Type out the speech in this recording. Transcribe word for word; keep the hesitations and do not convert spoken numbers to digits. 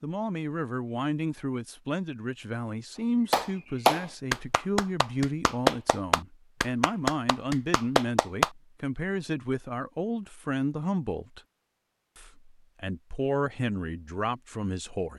The Maumee River, winding through its splendid rich valley, seems to possess a peculiar beauty all its own, and my mind, unbidden mentally, compares it with our old friend the Humboldt. And poor Henry dropped from his horse.